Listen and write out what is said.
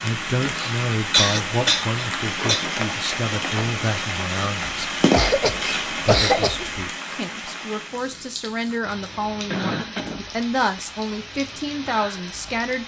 I don't know by what wonderful gift you discovered all that in my eyes, but it was true. Were forced to surrender on the following morning, and thus only 15,000 scattered